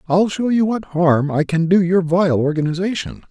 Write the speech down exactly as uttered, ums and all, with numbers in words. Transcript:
I'll show you what harm I can do your vile organization.